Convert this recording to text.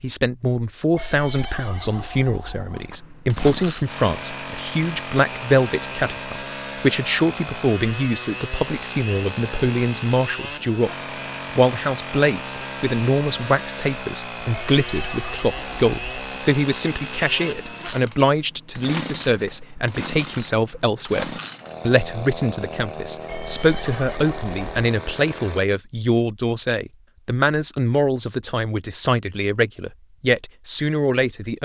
he spent more than £4,000 on the funeral ceremonies, importing from France a huge black velvet catafalque, which had shortly before been used at the public funeral of Napoleon's Marshal Duroc, while the house blazed with enormous wax tapers and glittered with cloth gold. So he was simply cashiered and obliged to leave the service and betake himself elsewhere. A letter written to the Countess spoke to her openly and in a playful way of your D'Orsay. The manners and morals of the time were decidedly irregular, yet sooner or later the